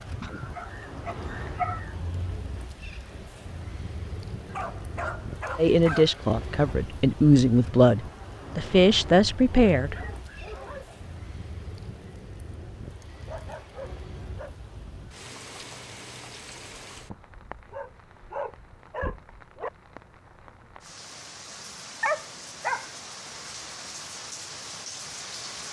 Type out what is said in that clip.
Lay in a dishcloth covered and oozing with blood. The fish thus prepared